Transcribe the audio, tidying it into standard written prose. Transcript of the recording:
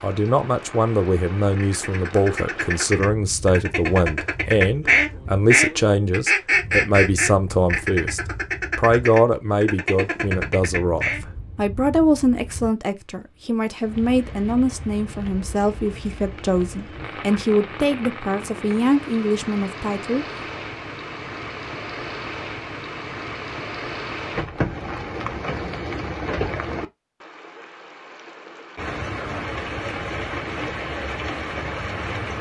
I do not much wonder we have no news from the Baltic, considering the state of the wind, and, unless it changes, it may be some time first. Pray God it may be good when it does arrive. My brother was an excellent actor. He might have made an honest name for himself if he had chosen, and he would take the parts of a young Englishman of title.